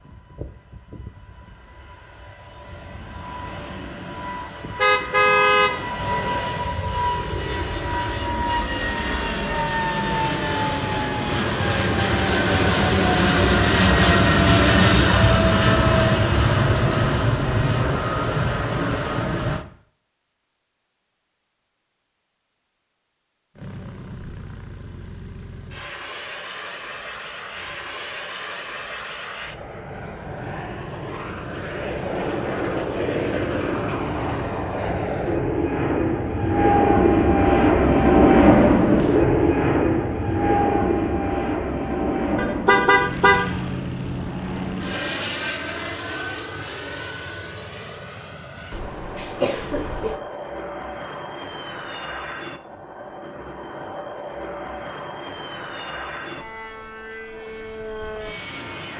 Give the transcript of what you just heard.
(no speech)